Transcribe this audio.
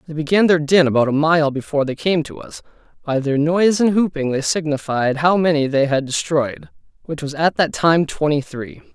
They began their din about a mile before they came to us. By their noise and whooping they signified how many they had destroyed, which was at that time 23.